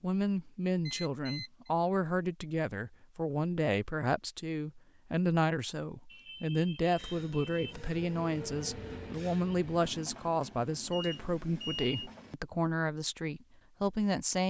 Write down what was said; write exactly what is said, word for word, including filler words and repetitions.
Women, men, children, all were herded together, for one day, perhaps two, and a night or so, and then death would obliterate the petty annoyances, the womanly blushes caused by this sordid propinquity at the corner of the street, helping that same